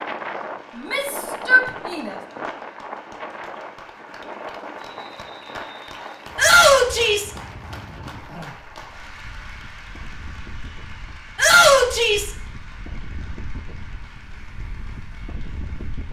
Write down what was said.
Mr. Peanut. Oh, jeez! Oh, jeez!